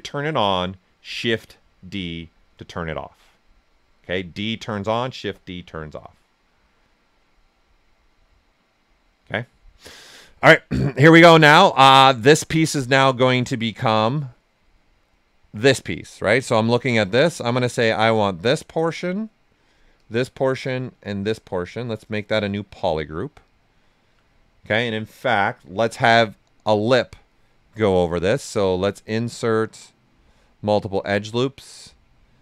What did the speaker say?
turn it on, Shift D to turn it off. Okay, D turns on, Shift D turns off. Okay. All right, here we go now. This piece is now going to become this piece, right? So I'm looking at this. I'm going to say I want this portion, and this portion. Let's make that a new polygroup. Okay, and in fact, let's have a lip go over this. So let's insert multiple edge loops.